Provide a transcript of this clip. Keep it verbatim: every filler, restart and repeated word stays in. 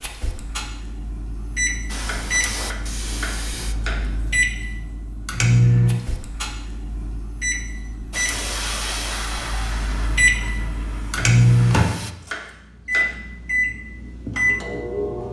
(no speech)